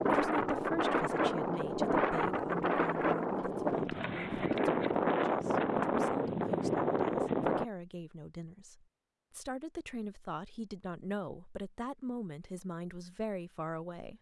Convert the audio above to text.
It was not the first visit she had made to the big underground room with its vaulted roof and its great arches, which were seldom used nowadays, for Kara gave no dinners. It started the train of thought he did not know, but at that moment his mind was very far away.